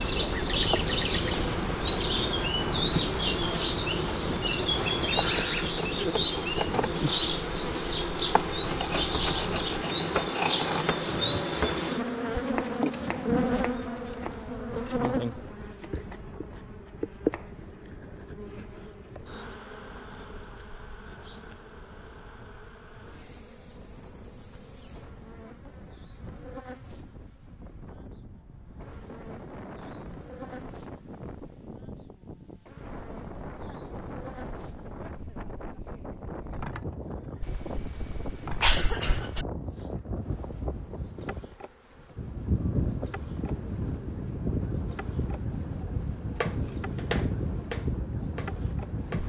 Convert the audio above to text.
Thank you.